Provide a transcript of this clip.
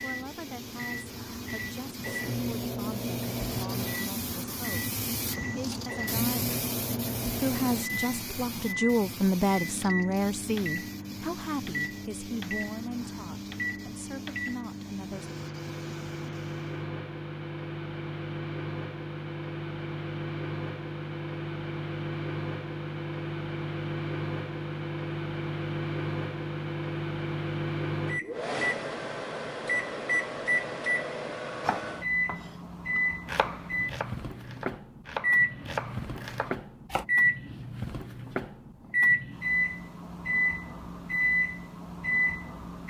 For a lever that has a just single object along with multiple spokes is as a diver who has just plucked a jewel from the bed of some rare sea. How happy is he born and taught that serveth not another's life.